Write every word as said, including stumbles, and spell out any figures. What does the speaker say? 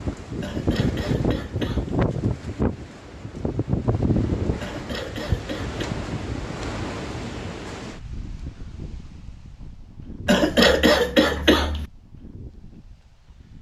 (no speech)